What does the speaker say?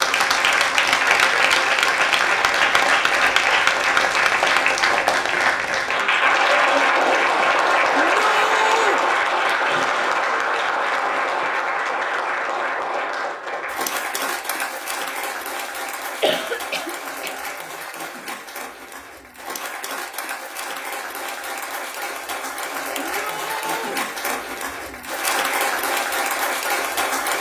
(no speech)